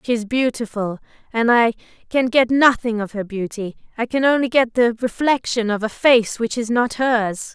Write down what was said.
She's beautiful, and I can get nothing of her beauty. I can only get the reflection of a face which is not hers.